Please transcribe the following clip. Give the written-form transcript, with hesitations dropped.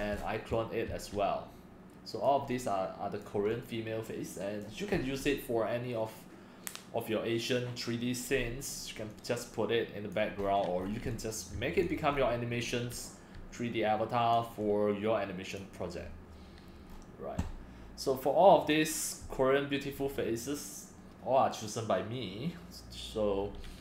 and I cloned it as well. So all of these are the Korean female face, and you can use it for any of your Asian 3D scenes. You can just put it in the background, or you can just make it become your animations 3D avatar for your animation project. Right. So for all of these Korean beautiful faces, all are chosen by me. So